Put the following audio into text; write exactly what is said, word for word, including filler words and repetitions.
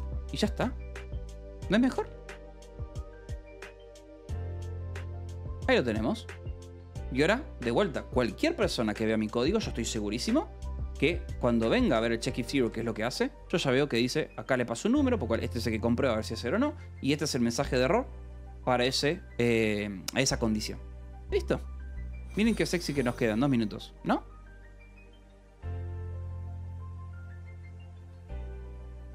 Y ya está. ¿No es mejor? Ahí lo tenemos. Y ahora, de vuelta, cualquier persona que vea mi código, yo estoy segurísimo que cuando venga a ver el check if zero, que es lo que hace, yo ya veo que dice, acá le paso un número, porque este es el que comprueba a ver si es cero o no, y este es el mensaje de error para ese, eh, a esa condición. Listo. Miren qué sexy que nos quedan, dos minutos, ¿no?